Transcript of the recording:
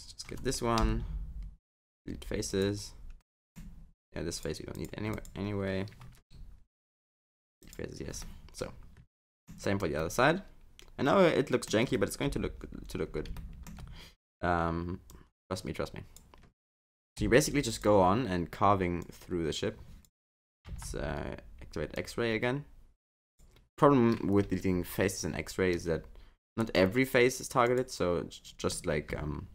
Let's get this one. Delete faces. Yeah, this face we don't need anyway. Delete faces, yes. So same for the other side. I know it looks janky, but it's going to look good. Trust me. So you basically just go on and carving through the ship. Let's activate X-ray again. Problem with deleting faces and X-ray is that not every face is targeted, so just like